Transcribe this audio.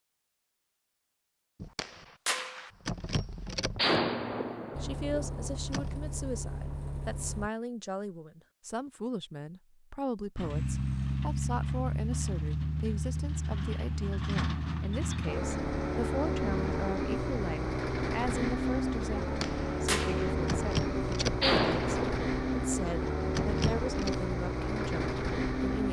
She feels as if she would commit suicide. That smiling, jolly woman. Some foolish men, probably poets, have sought for and asserted the existence of the ideal drum. In this case, the 4 tones are of equal length, as in the first example, see figure 47, which are both notes. It said that there was nothing about King John in any